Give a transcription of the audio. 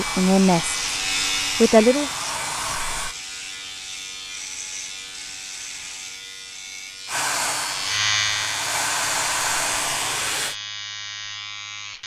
in their nests with their little